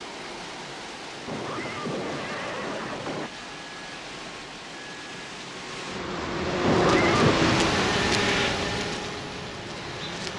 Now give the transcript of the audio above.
(no speech)